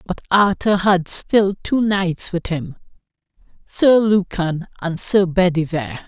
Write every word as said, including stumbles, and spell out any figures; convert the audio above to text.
but Arthur had still two knights with him, Sir Lucan and Sir Bedivere.